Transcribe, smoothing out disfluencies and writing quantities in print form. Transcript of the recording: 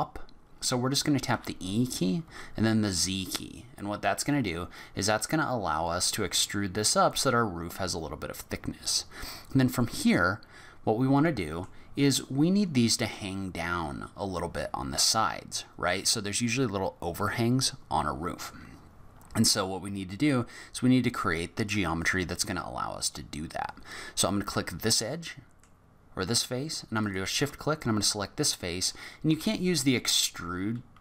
up. So we're just going to tap the E key and then the Z key. And what that's going to do is that's going to allow us to extrude this up so that our roof has a little bit of thickness. And then from here, what we want to do is we need these to hang down a little bit on the sides, right? So there's usually little overhangs on a roof. And so what we need to do is we need to create the geometry that's going to allow us to do that. So I'm going to click this edge, or this face, and I'm going to do a shift click and I'm going to select this face. And you can't use the extrude